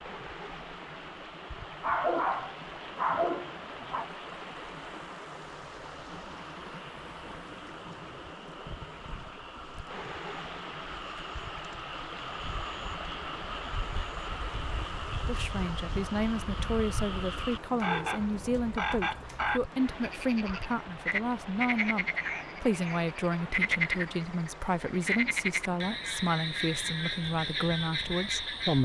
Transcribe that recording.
Bushranger, whose name is notorious over the 3 colonies in New Zealand to boot, your intimate friend and partner for the last 9 months. Pleasing way of drawing attention to a gentleman's private residence, says Starlight, smiling first and looking rather grim afterwards.